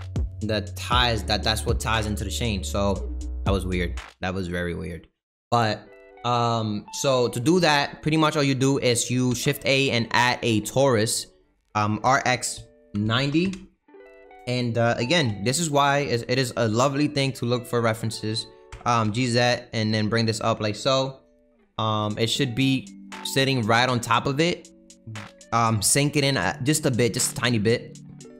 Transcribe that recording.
that ties, that's what ties into the chain. So that was weird. That was very weird. But so to do that, pretty much all you do is you shift A and add a Taurus RX 90. And again, this is why it is a lovely thing to look for references. GZ, and then bring this up like so. It should be sitting right on top of it. Sink it in just a bit, just a tiny bit.